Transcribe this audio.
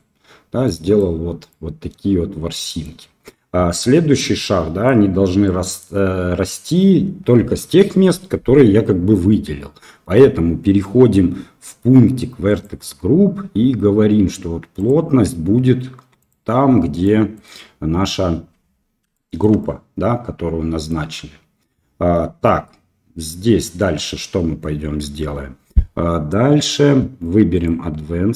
Да, сделал вот такие вот ворсинки. Следующий шаг, да, они должны расти только с тех мест, которые я как бы выделил. Поэтому переходим в пунктик Vertex Group и говорим, что вот плотность будет там, где наша группа, да, которую назначили. Так, здесь дальше что мы пойдем сделаем? Дальше выберем Advanced